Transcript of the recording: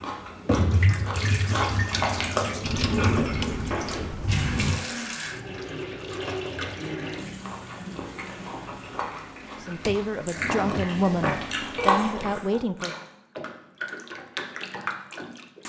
In favor of a drunken woman, done without waiting for